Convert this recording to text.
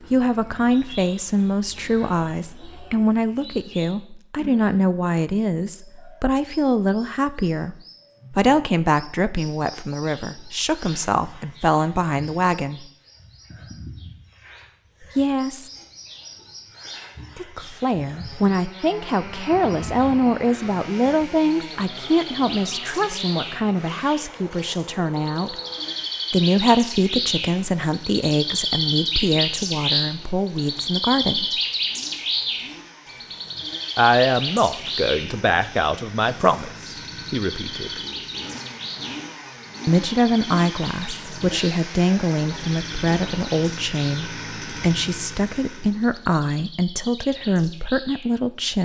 You have a kind face and most true eyes, and when I look at you, I do not know why it is, but I feel a little happier." Fidel came back dripping wet from the river, shook himself, and fell in behind the wagon. "Yes, declare, when I think how careless Eleanor is about little things, I can't help mistrusting what kind of a housekeeper she'll turn out." They knew how to feed the chickens and hunt the eggs and lead Pierre to water and pull weeds in the garden. "I am not going to back out of my promise," he repeated. Midget had an eyeglass, which she had dangling from a thread of an old chain, and she stuck it in her eye and tilted her impertinent little chin